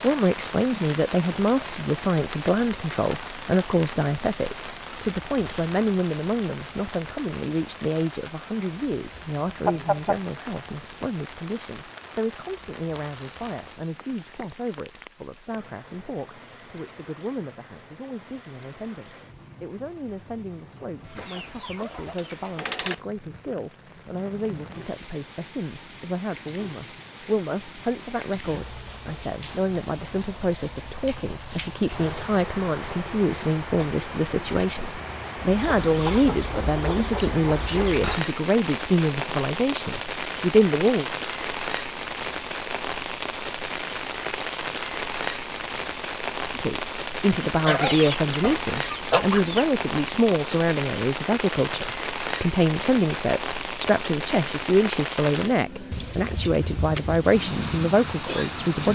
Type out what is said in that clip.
Wilmer explained to me that they had mastered the science of gland control, and of course dietetics, to the point where men and women among them not uncommonly reached the age of 100 years, the arteries and general health in splendid condition. There is constantly a rousing fire, and a huge pot over it, full of sauerkraut and pork, to which the good woman of the house is always busy and attending. It was only in ascending the slopes that my tougher muscles overbalanced his greater skill, and I was able to set the pace for him, as I had for Wilmer. "Wilmer, hunt for that record," I said, knowing that by the simple process of talking I could keep the entire command continuously informed as to the situation. They had all they needed for their magnificently luxurious and degraded scheme of civilization within the walls. Into the bowels of the earth underneath them, and with relatively small surrounding areas of agriculture, contained sending sets strapped to the chest a few inches below the neck and actuated by the vibrations from the vocal cords through the body.